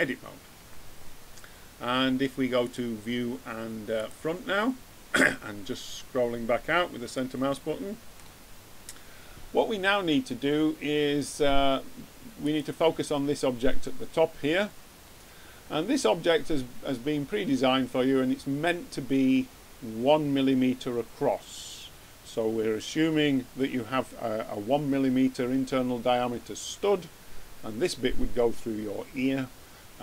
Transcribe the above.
edit mode. And if we go to view and front now, and just scrolling back out with the center mouse button, what we now need to do is we need to focus on this object at the top here. And this object has been pre-designed for you, and it's meant to be 1 millimeter across. So we're assuming that you have a 1 millimeter internal diameter stud, and this bit would go through your ear.